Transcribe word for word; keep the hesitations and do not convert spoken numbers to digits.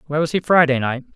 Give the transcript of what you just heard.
Where was he Friday night?